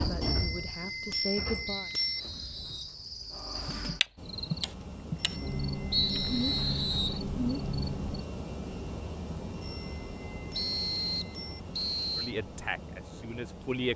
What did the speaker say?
but we would have to say goodbye. Attack as soon as fully